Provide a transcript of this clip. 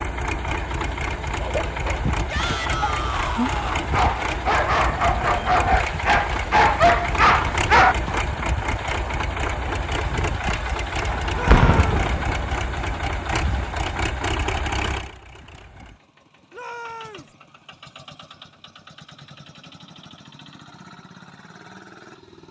(no speech)